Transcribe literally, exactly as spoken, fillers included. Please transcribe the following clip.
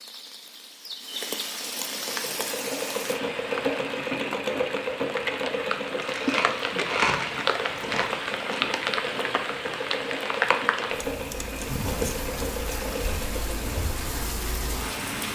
(no speech)